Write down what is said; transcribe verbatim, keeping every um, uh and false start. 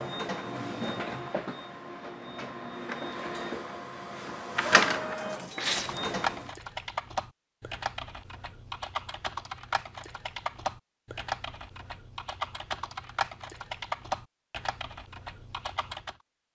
(no speech)